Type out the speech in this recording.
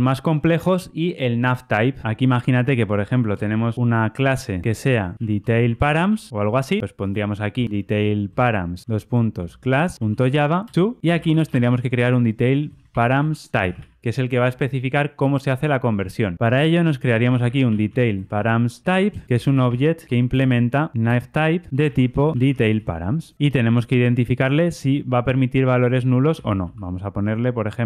más complejos y el navtype. Aquí imagínate que, por ejemplo, tenemos una clase que sea detailParams o algo así, pues pondríamos aquí detailParams class.java2 y aquí nos tendríamos que crear un detailParamsType, que es el que va a especificar cómo se hace la conversión. Para ello nos crearíamos aquí un detailParamsType, que es un object que implementa navtype de tipo detailParams y tenemos que identificarle si va a permitir valores nulos o no. Vamos a ponerle, por ejemplo,